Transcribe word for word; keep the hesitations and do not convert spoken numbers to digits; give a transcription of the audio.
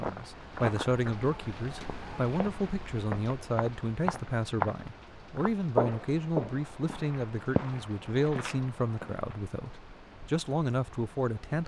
occupiers, by the shouting of doorkeepers, by wonderful pictures on the outside to entice the passer-by, or even by an occasional brief lifting of the curtains which veil the scene from the crowd without, just long enough to afford a tantalizing